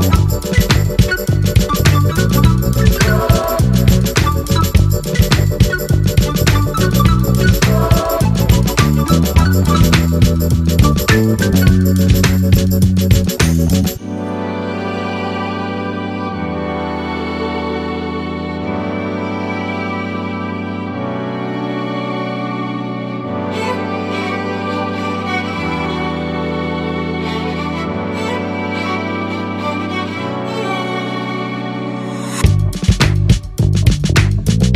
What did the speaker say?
(no speech)